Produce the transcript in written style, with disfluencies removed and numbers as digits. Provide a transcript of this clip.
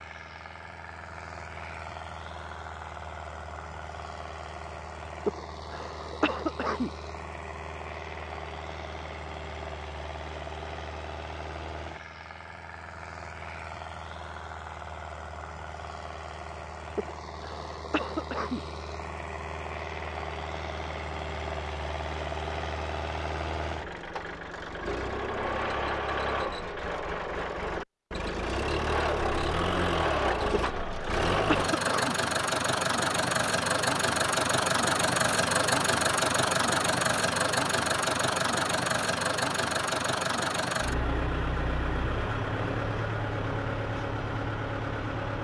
(no speech)